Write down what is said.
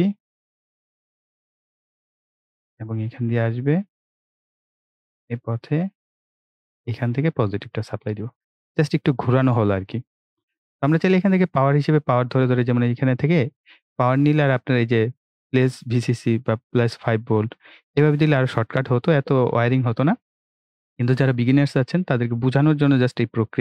এবং এখান দিয়ে আসবে। এই পথে এখান থেকে পজিটিভটা সাপ্লাই দিব। জাস্ট একটু ঘোরানো হলো আরকি। আমরা চাইলে এখান থেকে পাওয়ার হিসেবে পাওয়ার ধরে যেমন এইখানে থেকে পাওয়ার নিলে আর আপনার এই যে প্লাস ভিসিসি বা প্লাস 5 ভোল্ট এভাবে দিলে আরো শর্টকাট হতো, এত ওয়্যারিং হতো না। কিন্তু যারা বিগিনার্স আছেন তাদেরকে বোঝানোর জন্য জাস্ট এই প্রক্রিয়া